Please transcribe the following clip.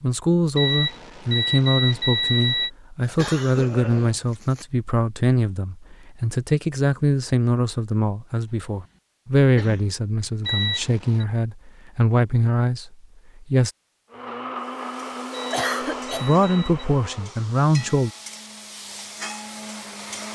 When school was over, and they came out and spoke to me, I felt it rather good in myself not to be proud to any of them, and to take exactly the same notice of them all as before. "Very ready," said Mrs. Gum, shaking her head and wiping her eyes. "Yes, broad in proportion and round-shouldered,